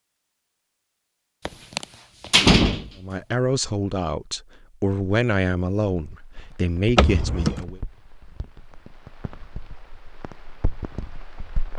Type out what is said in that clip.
My arrows hold out, or when I am alone, they may get me away.